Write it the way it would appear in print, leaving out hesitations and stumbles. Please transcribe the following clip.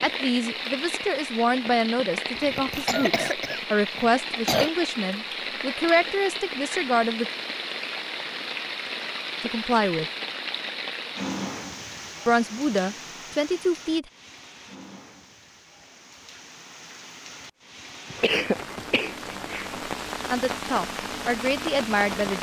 At these, the visitor is warned by a notice to take off his boots, a request which Englishmen, with characteristic disregard of the to comply with. Bronze Buddha, 22 feet. And at the top are greatly admired by the